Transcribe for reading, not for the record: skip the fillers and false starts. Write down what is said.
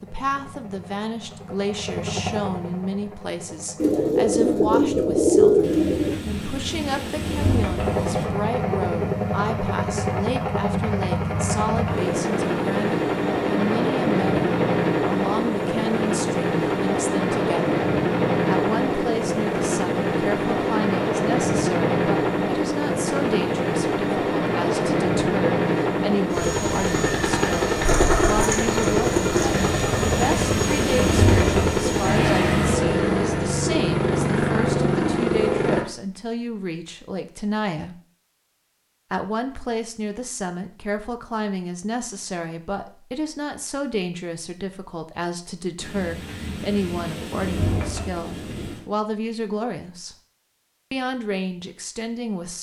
The path of the vanished glacier shone in many places, as if washed with silver, and pushing up the canyon on this bright road, I passed lake after lake and solid basins of granite, and many a meadow along the canyon stream that links them together. At one place near the summit, careful climbing is necessary, but it is not so dangerous or difficult as to deter anyone from ordinary skill, while the reader will the best 3-day excursion, as far as I can see, is the same as the first of the 2-day trips until you reach Lake Tenaya. At one place near the summit, careful climbing is necessary, but it is not so dangerous or difficult as to deter anyone of ordinary skill, while the views are glorious. Beyond range, extending with